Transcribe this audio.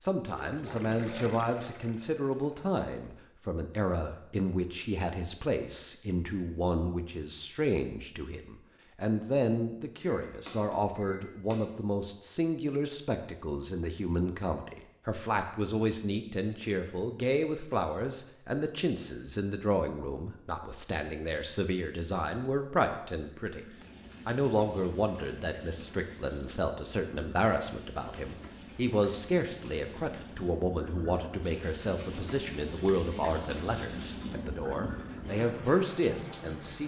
Sometimes a man survives a considerable time from an era in which he had his place into one which is strange to him, and then the curious are offered one of the most singular spectacles in the human comedy. Her flat was always neat and cheerful, gay with flowers, and the chintzes in the drawing room, notwithstanding their severe design, were bright and pretty. I no longer wondered that Miss Strickland felt a certain embarrassment about him. He was scarcely a credit to a woman who wanted to make herself a position in the world of art and letters. At the door they have burst in and seated